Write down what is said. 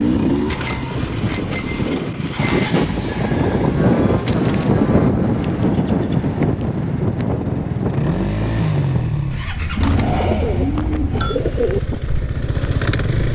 (no speech)